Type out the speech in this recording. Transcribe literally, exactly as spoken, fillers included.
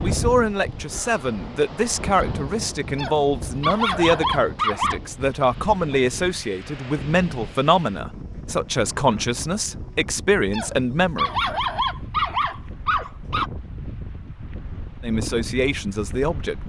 We saw in Lecture seven that this characteristic involves none of the other characteristics that are commonly associated with mental phenomena, such as consciousness, experience, and memory. Same associations as the object